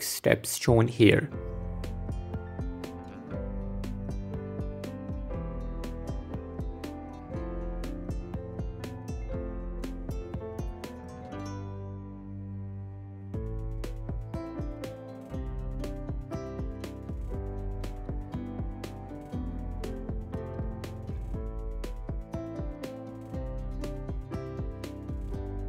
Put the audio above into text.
steps shown here.